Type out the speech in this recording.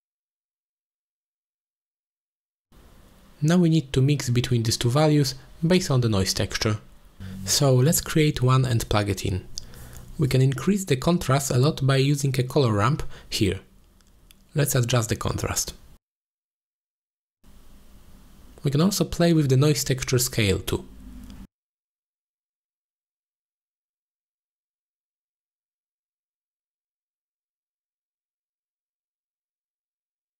Now we need to mix between these two values based on the noise texture. So let's create one and plug it in. We can increase the contrast a lot by using a color ramp here. Let's adjust the contrast. We can also play with the noise texture scale too.